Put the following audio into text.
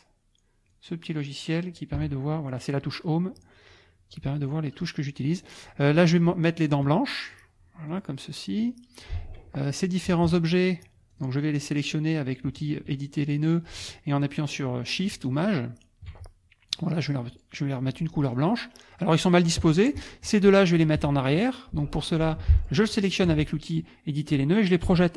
ce petit logiciel qui permet de voir, voilà, c'est la touche Home, qui permet de voir les touches que j'utilise. Là, je vais mettre les dents blanches, voilà, comme ceci. Ces différents objets, donc je vais les sélectionner avec l'outil éditer les nœuds et en appuyant sur Shift ou Maj. Voilà, je vais leur mettre une couleur blanche. Alors ils sont mal disposés. Ces deux-là, je vais les mettre en arrière. Donc pour cela, je le sélectionne avec l'outil éditer les nœuds et je les projette